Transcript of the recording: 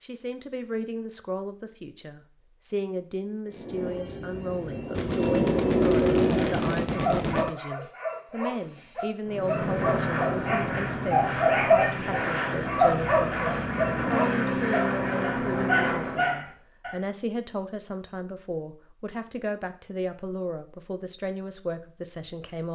She seemed to be reading the scroll of the future, seeing a dim, mysterious unrolling of joys and sorrows with the eyes of her vision. The men, even the old politicians, listened and stared, quite fascinated, Jo reflected. Helen was preeminently a prudent businesswoman, and as he had told her some time before, would have to go back to the Upper Leura before the strenuous work of the session came on.